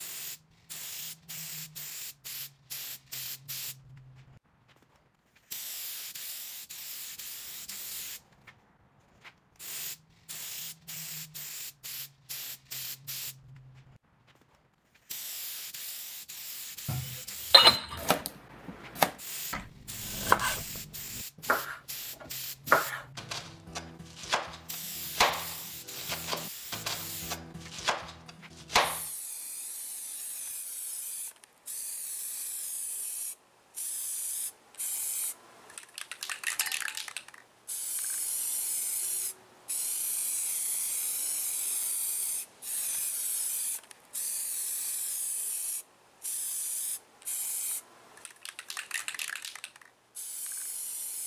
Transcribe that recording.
(no speech)